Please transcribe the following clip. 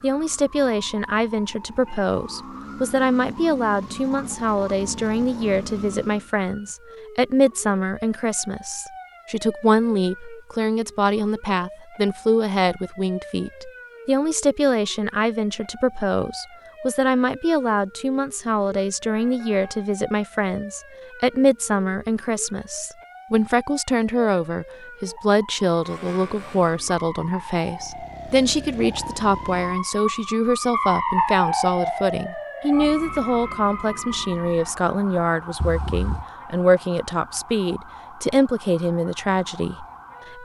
The only stipulation I ventured to propose was that I might be allowed 2 months' holidays during the year to visit my friends, at midsummer and Christmas. She took one leap, clearing its body on the path, then flew ahead with winged feet. The only stipulation I ventured to propose was that I might be allowed 2 months' holidays during the year to visit my friends, at midsummer and Christmas. When Freckles turned her over, his blood chilled and the look of horror settled on her face. Then she could reach the top wire, and so she drew herself up and found solid footing. He knew that the whole complex machinery of Scotland Yard was working, and working at top speed, to implicate him in the tragedy.